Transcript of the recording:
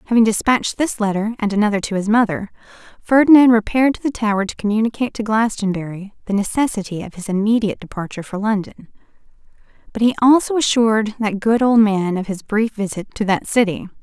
Having dispatched this letter and another to his mother, Ferdinand repaired to the Tower to communicate to Glastonbury the necessity of his immediate departure for London. But he also assured that good old man of his brief visit to that city,